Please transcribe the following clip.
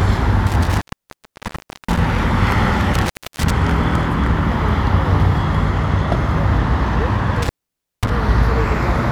(no speech)